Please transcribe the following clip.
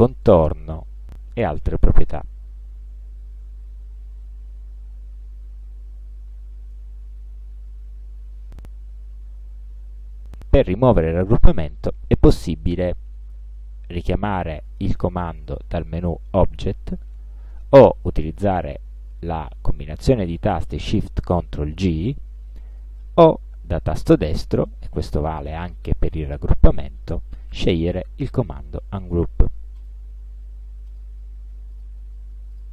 contorno e altre proprietà. Per rimuovere il raggruppamento è possibile richiamare il comando dal menu Object o utilizzare la combinazione di tasti Shift-Ctrl-G o da tasto destro, e questo vale anche per il raggruppamento, scegliere il comando Ungroup.